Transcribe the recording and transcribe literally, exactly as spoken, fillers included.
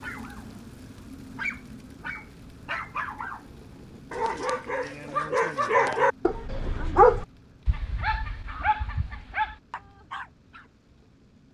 (no speech)